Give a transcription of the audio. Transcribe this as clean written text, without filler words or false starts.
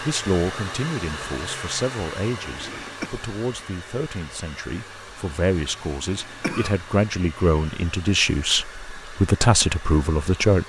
This law continued in force for several ages, but towards the 13th century, for various causes, it had gradually grown into disuse, with the tacit approval of the Church.